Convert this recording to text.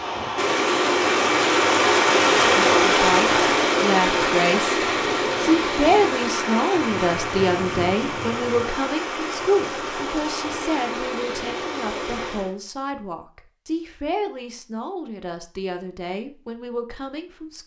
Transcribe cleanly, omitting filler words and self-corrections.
laughed Grace. She fairly snarled at us the other day when we were coming from school because she said we were taking up the whole sidewalk. She fairly snarled at us the other day when we were coming from school.